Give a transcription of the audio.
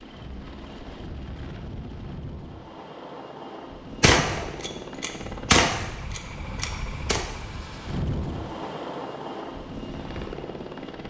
(no speech)